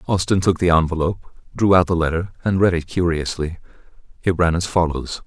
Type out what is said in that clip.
Austin took the envelope, drew out the letter, and read it curiously. It ran as follows.